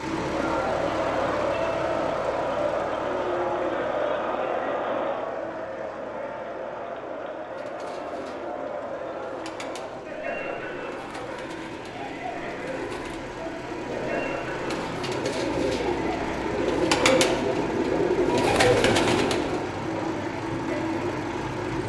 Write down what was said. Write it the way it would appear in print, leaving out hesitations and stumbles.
(no speech)